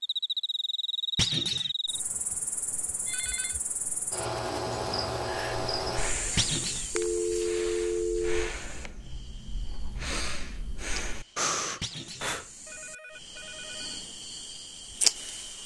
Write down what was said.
(no speech)